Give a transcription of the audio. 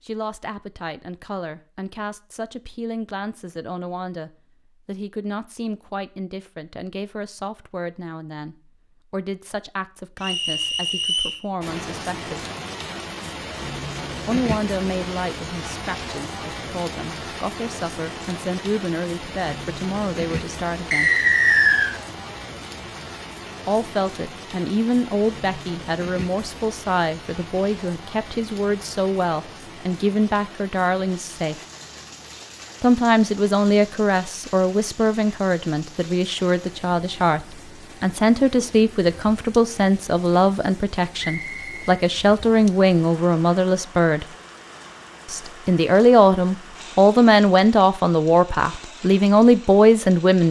She lost appetite and colour, and cast such appealing glances at Onawandah that he could not seem quite indifferent, and gave her a soft word now and then, or did such acts of kindness as he could perform unsuspected. Onawandah made light of his scratches, as he called them, got their supper, and sent Reuben early to bed, for tomorrow they were to start again. All felt it, and even old Becky had a remorseful sigh for the boy who had kept his word so well, and given back her darling's sake. Sometimes it was only a caress or a whisper of encouragement that reassured the childish heart, and sent her to sleep with a comfortable sense of love and protection, like a sheltering wing over a motherless bird. In the early autumn, all the men went off on the warpath, leaving only boys and women